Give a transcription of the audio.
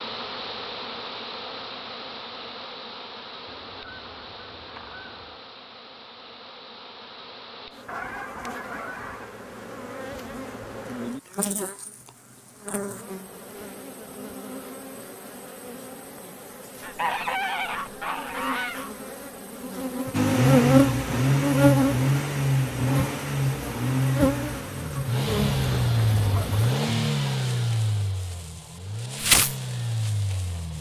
(no speech)